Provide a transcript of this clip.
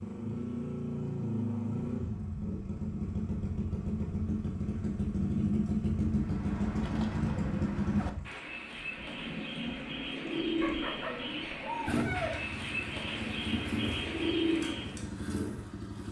(no speech)